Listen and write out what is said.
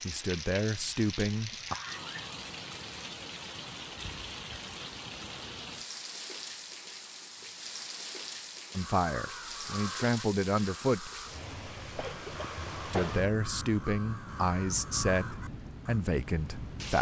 He stood there, stooping. On fire, when he trampled it underfoot. Stood there, stooping, eyes set and vacant.